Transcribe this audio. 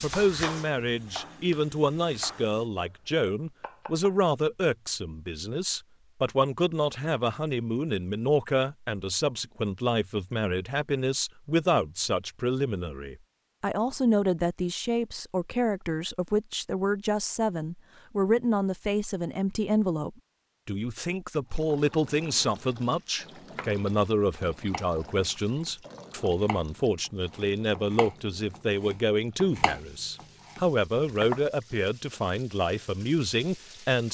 Proposing marriage, even to a nice girl like Joan, was a rather irksome business, but one could not have a honeymoon in Minorca and a subsequent life of married happiness without such preliminary. I also noted that these shapes, or characters, of which there were just 7, were written on the face of an empty envelope. "Do you think the poor little thing suffered much?" came another of her futile questions. 4 of them unfortunately never looked as if they were going to Paris. However, Rhoda appeared to find life amusing and